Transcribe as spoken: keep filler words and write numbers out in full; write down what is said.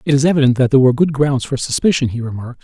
"It is evident that there were good grounds for suspicion," he remarked.